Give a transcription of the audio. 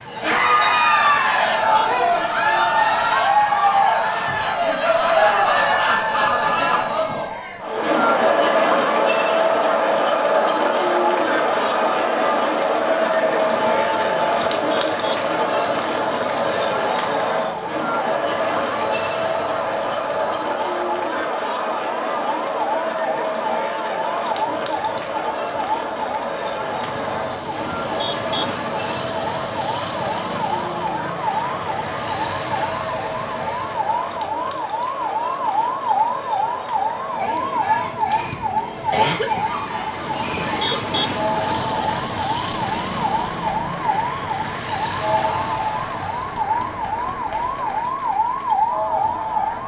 (no speech)